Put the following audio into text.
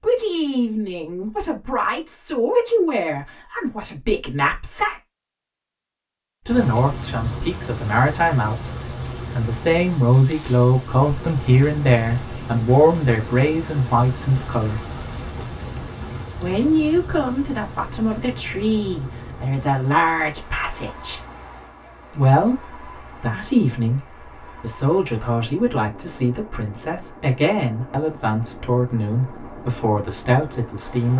Good evening. What a bright sword you wear, and what a big knapsack! To the north shone the peaks of the Maritime Alps, and the same rosy glow caught them here and there, and warmed their greys and whites into colour. When you come to the bottom of the tree, there is a large passage. Well, that evening, the soldier thought he would like to see the Princess again. Well advanced toward noon, before the stout little steamer